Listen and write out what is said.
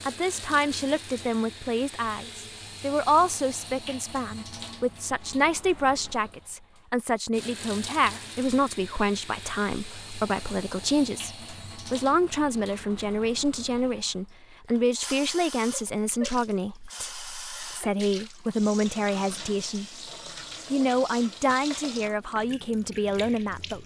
At this time she looked at them with pleased eyes. They were all so spick and span, with such nicely brushed jackets and such neatly combed hair. It was not to be quenched by time or by political changes. It was long transmitted from generation to generation and raged fiercely against his innocent progeny. Said he, with a momentary hesitation. You know, I'm dying to hear of how you came to be alone in that boat.